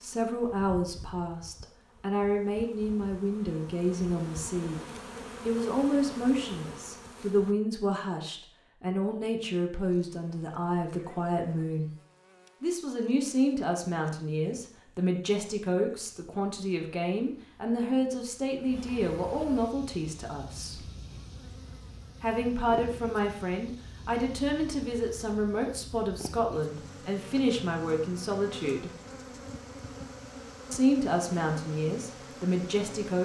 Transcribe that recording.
Several hours passed, and I remained near my window gazing on the sea. It was almost motionless, for the winds were hushed, and all nature reposed under the eye of the quiet moon. This was a new scene to us mountaineers. The majestic oaks, the quantity of game, and the herds of stately deer were all novelties to us. Having parted from my friend, I determined to visit some remote spot of Scotland and finish my work in solitude. Seemed to us mountaineers, the majestic oaks,